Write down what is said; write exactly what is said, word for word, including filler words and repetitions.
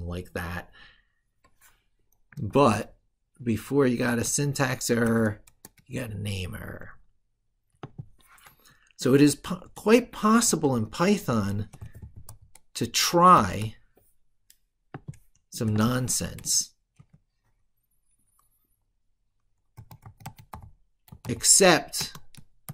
like that. But before you got a syntax error, you got a name error. So it is po- quite possible in Python to try some nonsense. Except